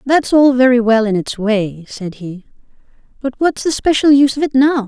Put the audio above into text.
"That's all very well in its way," said he. "But what's the special use of it now?"